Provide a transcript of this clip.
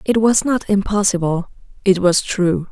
It was not impossible. It was true.